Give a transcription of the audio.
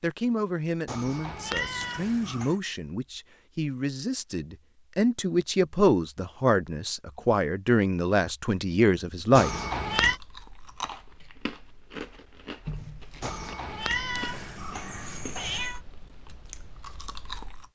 There came over him at moments a strange emotion which he resisted and to which he opposed the hardness acquired during the last 20 years of his life.